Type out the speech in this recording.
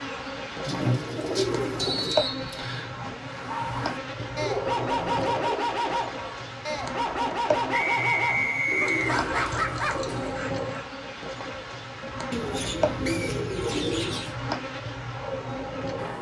(no speech)